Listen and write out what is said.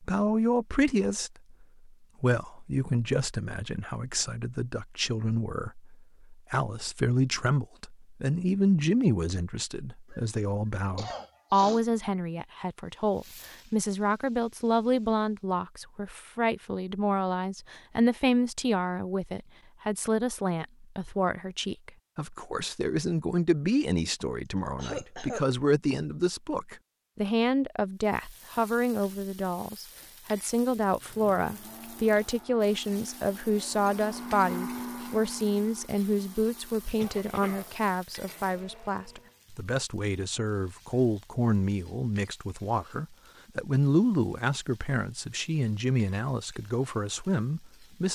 how you're prettiest." Well, you can just imagine how excited the duck children were. Alice fairly trembled, and even Jimmy was interested, as they all bowed. All was as Henriette had foretold. Mrs. Rockerbilt's lovely blonde locks were frightfully demoralized, and the famous tiara with it had slid aslant athwart her cheek. "Of course there isn't going to be any story tomorrow night, because we're at the end of this book." The hand of death, hovering over the dolls, had singled out Flora, the articulations of whose sawdust body were seams and whose boots were painted on her calves of fibrous plaster. The best way to serve cold cornmeal mixed with water, that when Lulu asked her parents if she and Jimmy and Alice could go for a swim,